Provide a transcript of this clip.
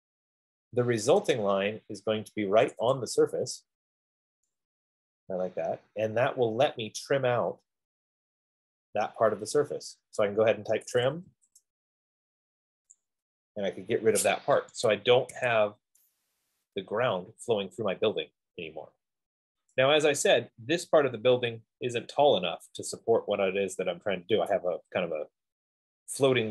the resulting line is going to be right on the surface. I like that. And that will let me trim out that part of the surface. So I can go ahead and type trim, and I could get rid of that part. So I don't have the ground flowing through my building anymore. Now, as I said, this part of the building isn't tall enough to support what it is that I'm trying to do. I have a kind of a floating